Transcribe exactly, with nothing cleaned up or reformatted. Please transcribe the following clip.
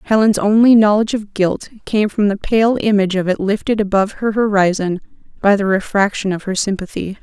Helen's only knowledge of guilt came from the pale image of it lifted above her horizon by the refraction of her sympathy.